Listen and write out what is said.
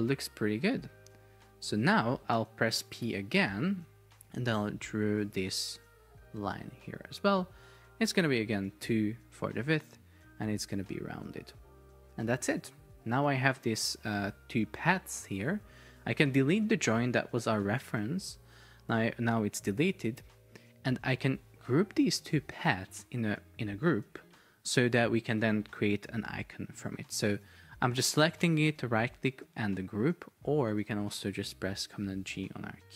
Looks pretty good. So now I'll press P again, and then I'll draw this line here as well. It's going to be again 2 for the width, and it's going to be rounded. And that's it. Now I have these 2 paths here. I can delete the join that was our reference. Now it's deleted, and I can group these 2 paths in a group so that we can then create an icon from it. So I'm just selecting it, right click and the group, or we can also just press Command G on our